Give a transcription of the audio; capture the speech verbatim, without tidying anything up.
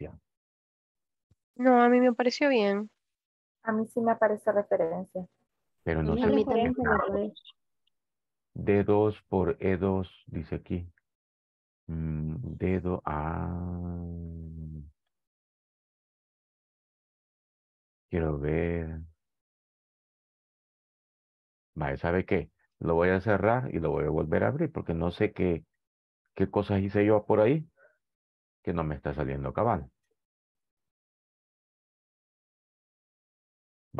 referencia? No, a mí me pareció bien. A mí sí me aparece referencia. Pero no sé. D dos por E dos, dice aquí. Mm, D dos, ah. Quiero ver. Vale, ¿sabe qué? Lo voy a cerrar y lo voy a volver a abrir porque no sé qué, qué cosas hice yo por ahí que no me está saliendo cabal.